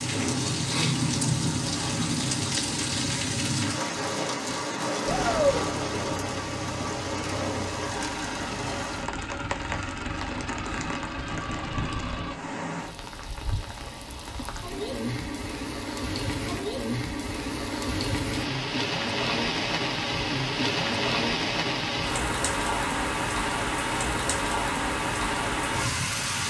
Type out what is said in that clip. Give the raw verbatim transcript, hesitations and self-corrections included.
(no speech)